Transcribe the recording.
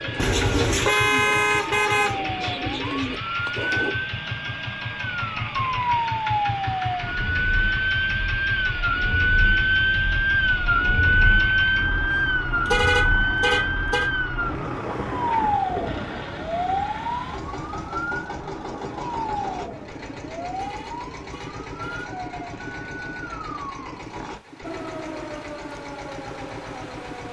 (no speech)